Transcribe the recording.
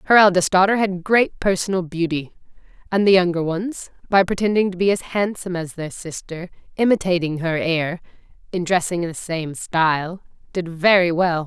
Her eldest daughter had great personal beauty, and the younger ones, by pretending to be as handsome as their sister, imitating her air, in dressing in the same style, did very well.